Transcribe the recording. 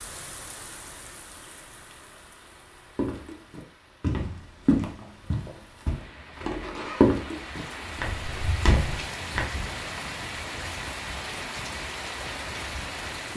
(no speech)